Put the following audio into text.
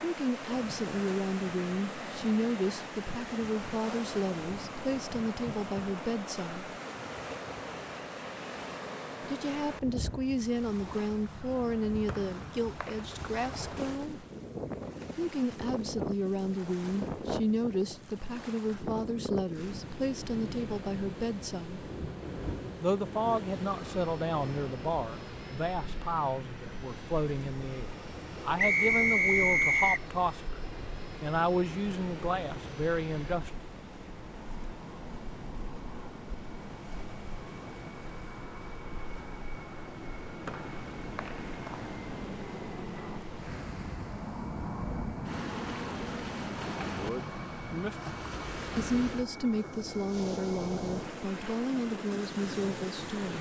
Looking absently around the room, she noticed the packet of her father's letters placed on the table by her bedside. "Did you happen to squeeze in on the ground floor in any of the gilt-edged grass, Colonel?" Looking absently around the room, she noticed the packet of her father's letters placed on the table by her bedside. Though the fog had not settled down near the bark, vast piles of it were floating in the air. I had given the wheel to Hop Tossford, and I was using the glass very industrially. It's needless to make this long letter longer by dwelling on the girl's miserable story.